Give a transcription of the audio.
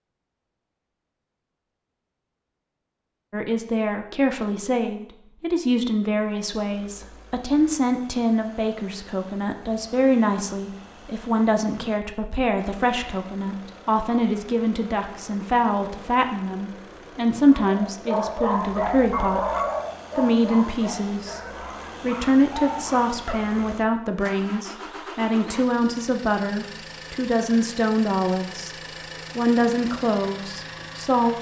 Is there carefully saved. It is used in various ways. A 10-cent tin of Baker's cocoanut does very nicely if one doesn't care to prepare the fresh cocoanut. Often it is given to ducks and fowl to fatten them, and sometimes it is put into the curry pot. The meat in pieces. Return it to the saucepan without the brains, adding 2 ounces of butter, 2 dozen stoned olives, 1 dozen cloves, salt,